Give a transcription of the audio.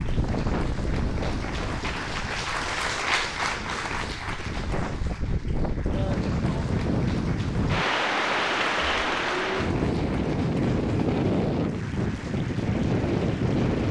(no speech)